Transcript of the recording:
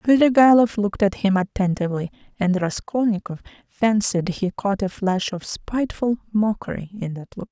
Svidrigailov looked at him attentively, and Raskolnikov fancied he caught a flash of spiteful mockery in that look.